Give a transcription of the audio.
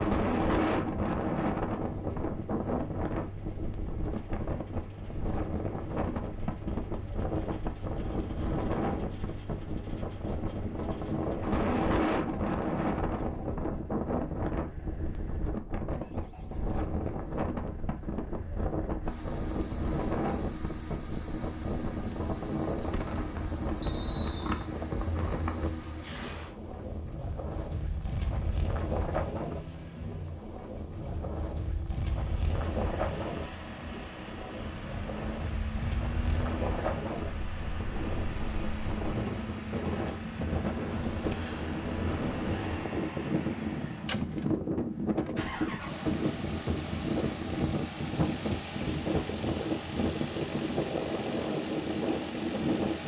(no speech)